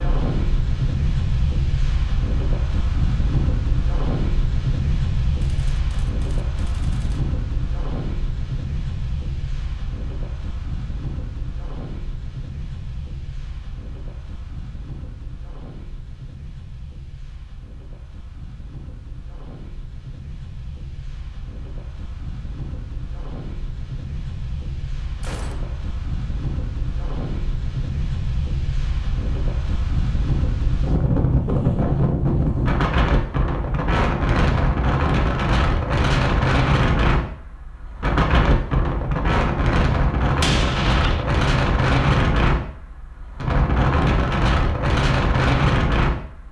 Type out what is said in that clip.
(no speech)